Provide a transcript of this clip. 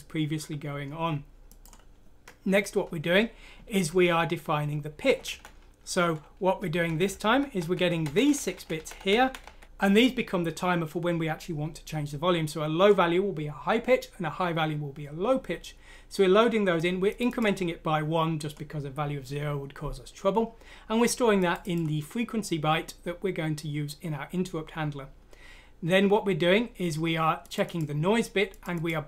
previously going on. Next, what we're doing is we are defining the pitch. So what we're doing this time is we're getting these 6 bits here, and these become the timer for when we actually want to change the volume. So a low value will be a high pitch and a high value will be a low pitch. So we're loading those in, we're incrementing it by 1 just because a value of 0 would cause us trouble. And we're storing that in the frequency byte that we're going to use in our interrupt handler. Then what we're doing is we are checking the noise bit and we are